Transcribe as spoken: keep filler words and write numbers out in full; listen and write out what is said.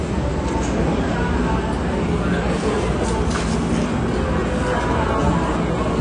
(no speech)